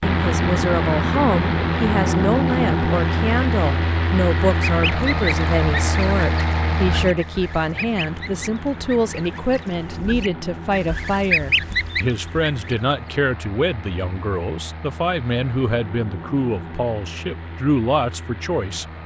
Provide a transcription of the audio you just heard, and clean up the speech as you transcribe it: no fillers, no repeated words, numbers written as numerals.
In his miserable home he has no lamp or candle, no books or papers of any sort. Be sure to keep on hand the simple tools and equipment needed to fight a fire. His friends did not care to wed the young girls. The 5 men who had been the crew of Paul's ship drew lots for choice.